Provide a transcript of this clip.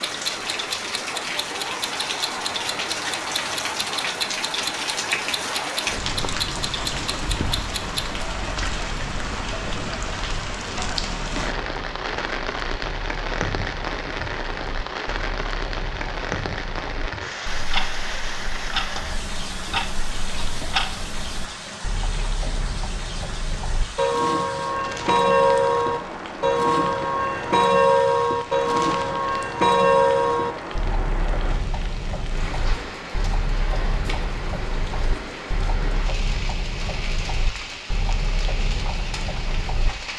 (no speech)